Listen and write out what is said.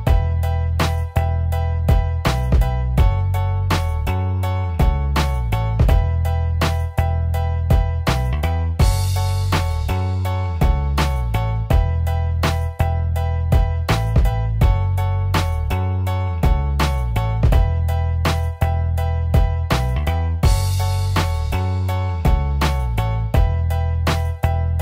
(no speech)